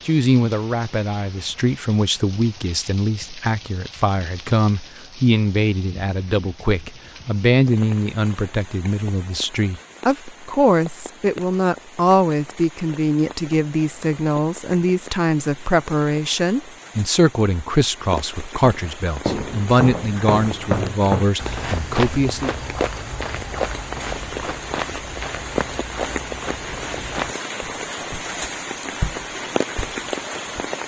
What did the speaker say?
Choosing with a rapid eye the street from which the weakest and least accurate fire had come, he invaded it at a double quick, abandoning the unprotected middle of the street. Of course, it will not always be convenient to give these signals and these times of preparation. Encircled and crisscrossed with cartridge belts, abundantly garnished with revolvers, and copiously